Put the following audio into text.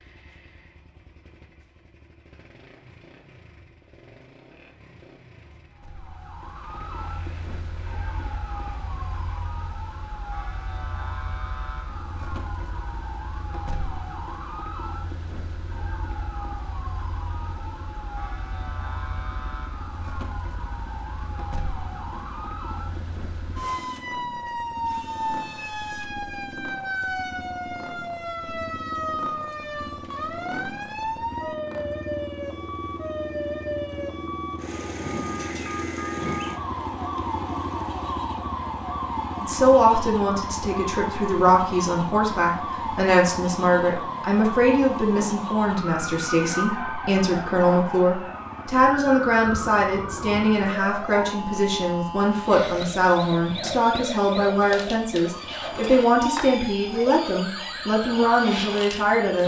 So often wanted to take a trip through the Rockies on horseback," announced Miss Margaret. "I'm afraid you have been misinformed, Master Stacy," answered Colonel McClure. Tad was on the ground beside it, standing in a half-crouching position with one foot on the saddle horn. Stock is held by wire fences. If they want to stampede, we let them. Let them run until they are tired of it.